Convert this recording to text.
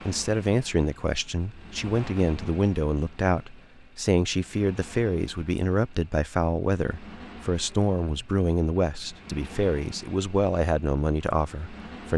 Instead of answering the question, she went again to the window and looked out, saying she feared the fairies would be interrupted by foul weather, for a storm was brewing in the west. To be fairies, it was well I had no money to offer,